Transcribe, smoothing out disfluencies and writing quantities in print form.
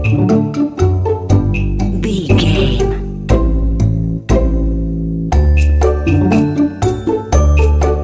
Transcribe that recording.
(no speech)